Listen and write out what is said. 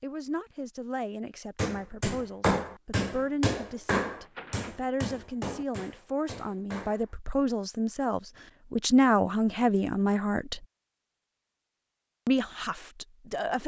It was not his delay in accepting my proposals, but the burden of deceit, the fetters of concealment forced on me by the proposals themselves, which now hung heavy on my heart.